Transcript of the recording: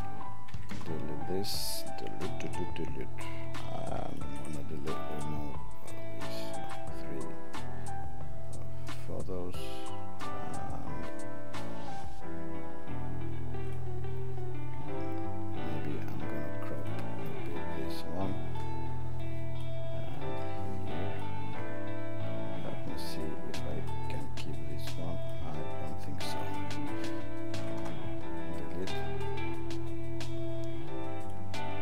delete this, delete. I'm gonna remove these 3 photos. Maybe I'm gonna crop a bit this one. And here, let me see if I can keep this one. I don't think so. Delete.